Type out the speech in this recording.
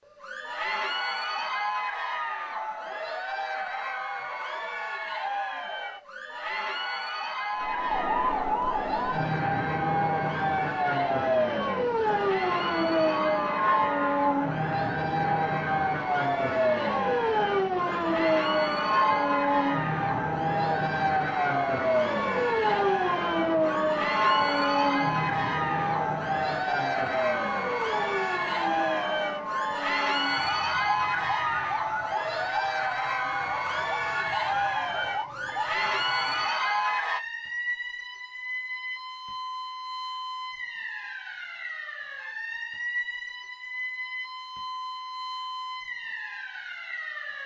(no speech)